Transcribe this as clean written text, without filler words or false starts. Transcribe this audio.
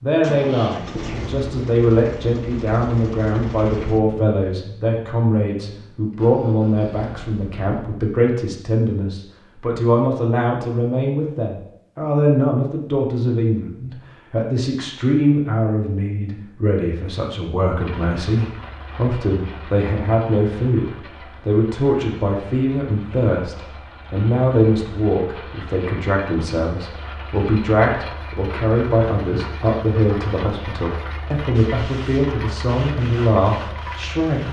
There they lie, just as they were let gently down on the ground by the poor fellows, their comrades, who brought them on their backs from the camp with the greatest tenderness, but who are not allowed to remain with them. Are there none of the daughters of England, at this extreme hour of need, ready for such a work of mercy? Often they had had no food. They were tortured by fever and thirst, and now they must walk, if they could drag themselves, or be dragged or carried by others up the hill to the hospital. And from the battlefield with the song and the laugh, shrank